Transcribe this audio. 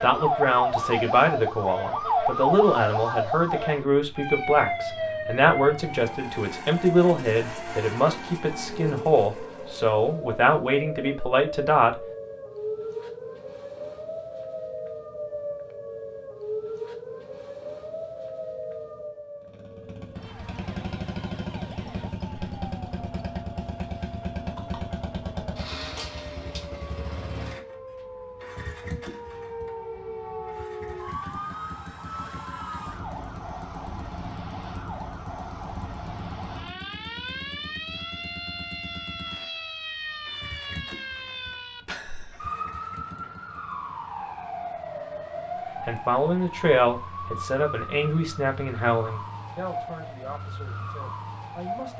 Dot looked round to say goodbye to the koala, but the little animal had heard the kangaroo speak of blacks, and that word suggested to its empty little head that it must keep its skin whole, so, without waiting to be polite to Dot, and following the trail, it set up an angry snapping and howling. Dot turned to the officers and said, "I must